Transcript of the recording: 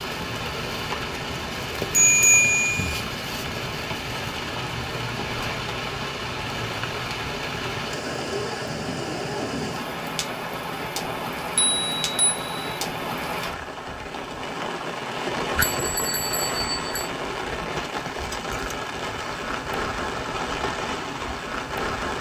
(no speech)